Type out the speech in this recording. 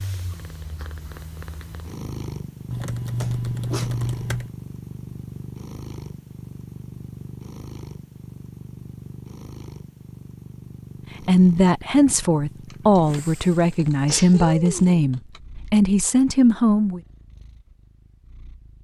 And that henceforth all were to recognize him by this name. And he sent him home with